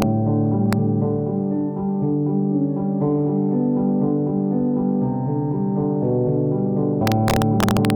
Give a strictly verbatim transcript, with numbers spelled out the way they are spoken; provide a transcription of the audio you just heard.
(no speech)